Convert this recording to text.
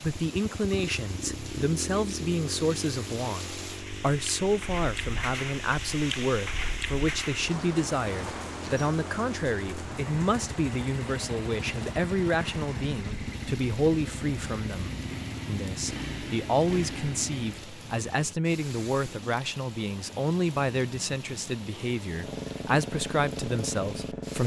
But the inclinations, themselves being sources of want, are so far from having an absolute worth for which they should be desired, that on the contrary, it must be the universal wish of every rational being to be wholly free from them. This be always conceived as estimating the worth of rational beings only by their disinterested behavior, as prescribed to themselves from